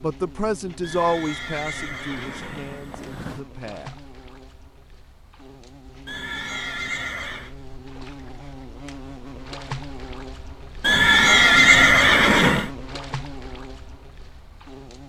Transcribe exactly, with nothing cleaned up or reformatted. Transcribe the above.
but the present is always passing through his hands into the past.